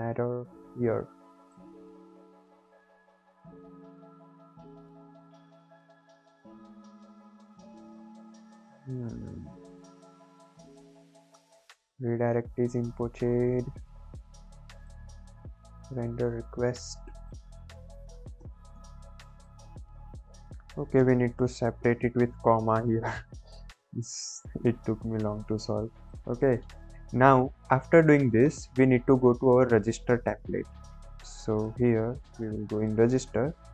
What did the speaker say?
matter here. Redirect is imported. Render request. Okay, we need to separate it with comma here. It took me long to solve. Okay, now after doing this, we need to go to our register template. So here we will go in register